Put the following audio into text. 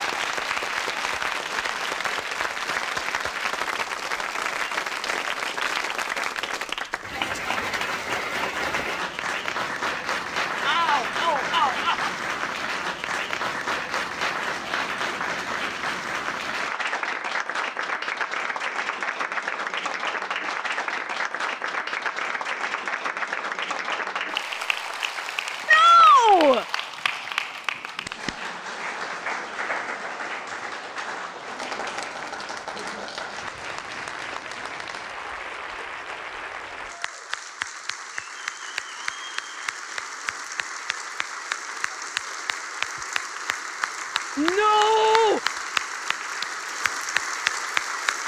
No!